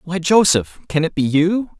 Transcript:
Why, Joseph, can it be you?